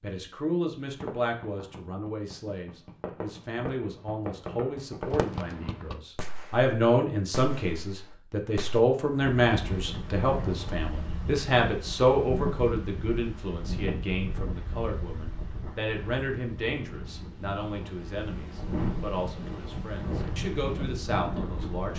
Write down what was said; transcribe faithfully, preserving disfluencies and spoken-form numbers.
But as cruel as Mister Black was to runaway slaves, his family was almost wholly supported by Negroes. I have known, in some cases, that they stole from their masters to help this family. This habit so overcoated the good influence he had gained from the colored woman, that it rendered him dangerous, not only to his enemies, but also to his friends. You should go through the South on those large